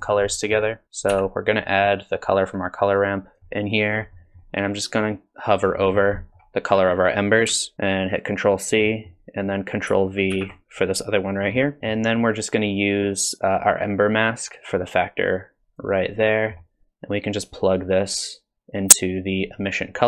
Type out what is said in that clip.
colors together. So we're going to add the color from our color ramp in here, and I'm just going to hover over the color of our embers and hit Control-C and then Control-V for this other one right here. And then we're just going to use our ember mask for the factor right there, and we can just plug this into the emission color.